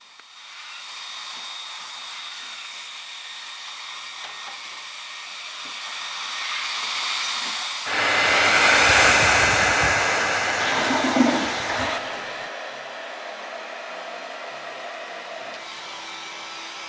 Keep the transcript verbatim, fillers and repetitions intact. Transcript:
(no speech)